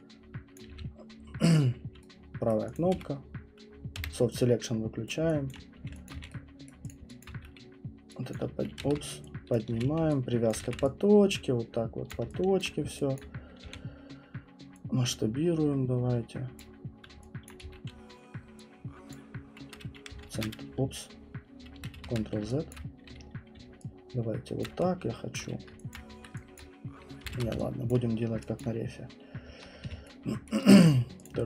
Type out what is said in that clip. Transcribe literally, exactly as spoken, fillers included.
Правая кнопка. Soft Selection выключаем. Вот это под... Упс. Поднимаем. Привязка по точке. Вот так вот по точке все. Масштабируем. Давайте. Упс. контрол зет. Давайте вот так я хочу. Не, ладно, будем делать как на рефе.